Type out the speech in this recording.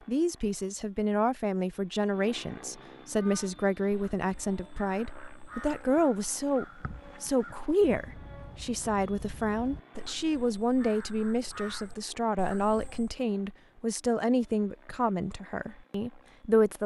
"These pieces have been in our family for generations," said Mrs. Gregory with an accent of pride. "But that girl was so queer," she sighed with a frown. That she was one day to be mistress of the Strata and all it contained was still anything but common to her, though it's the